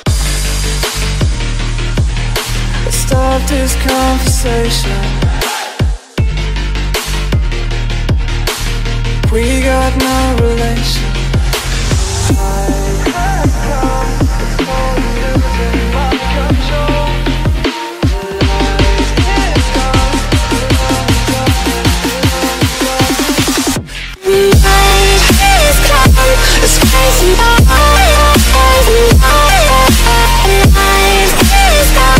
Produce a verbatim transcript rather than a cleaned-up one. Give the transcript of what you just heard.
Let's start this conversation. We got no relation. I have come for losing my control. The light is gone, long gone, long gone. The light is gone, it's crazy. The light is gone.